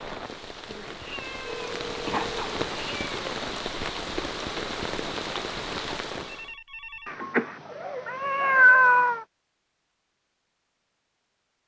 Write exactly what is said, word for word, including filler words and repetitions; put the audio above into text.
(no speech)